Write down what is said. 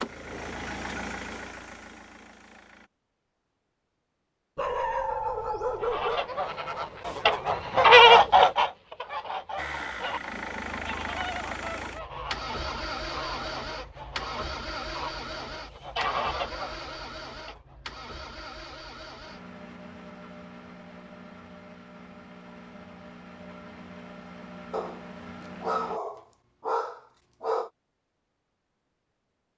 (no speech)